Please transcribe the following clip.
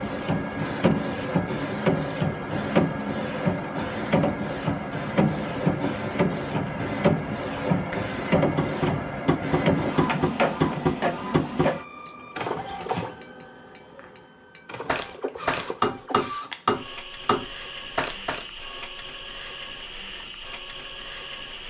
(no speech)